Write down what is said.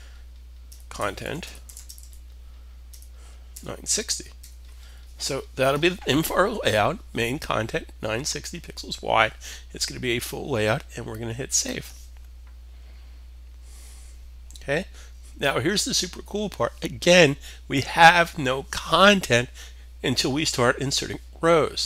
content 960. So that'll be in our layout, main content 960 pixels wide. It's going to be a full layout, and we're going to hit save. Okay, now here's the super cool part. Again, we have no content until we start inserting rows.